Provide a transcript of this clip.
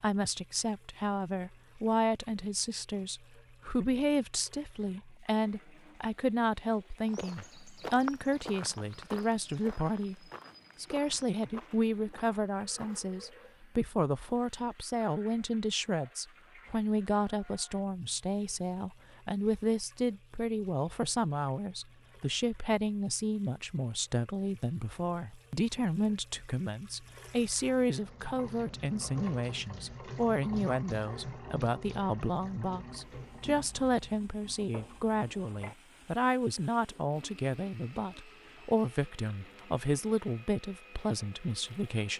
I must except, however, Wyatt and his sisters, who behaved stiffly, and, I could not help thinking, uncourteously to the rest of the party. Scarcely had we recovered our senses before the foretopsail went into shreds, when we got up a storm staysail, and with this did pretty well for some hours, the ship heading the sea much more steadily than before, determined to commence a series of covert insinuations or innuendos about the oblong box, just to let him perceive gradually that I was not altogether the butt or victim of his little bit of pleasant mystification.